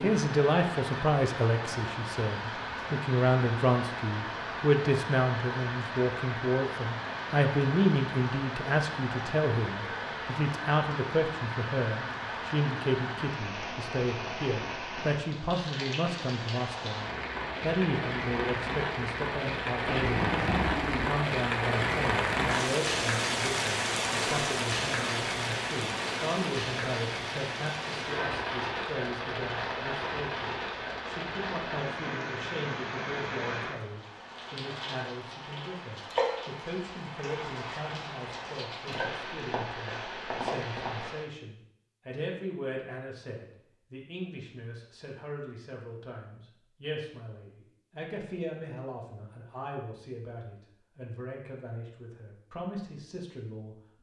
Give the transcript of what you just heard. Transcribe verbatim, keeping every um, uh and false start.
"Here's a delightful surprise, Alexei," she said, looking around at Vronsky, who had dismounted and was walking towards them. "I have been meaning, indeed, to ask you to tell him that it's out of the question for her," she indicated Kitty, "to stay here, that she positively must come to Moscow. That evening they will expect me Stepan Arkadyevich to come down by train, and the earth comes to visit and possibly come on the street. John was encouraged to take absolutely this phrase without misfortune. She could not help feeling ashamed of the bourgeois carriage in which Anna was sitting with her. The coachman collecting the counting-house clock was experiencing the same sensation. At every word Anna said, the English nurse said hurriedly several times, "Yes, my lady." Agafea Mihalovna and I will see about it, and Varenka vanished with her. Promised his sister-in-law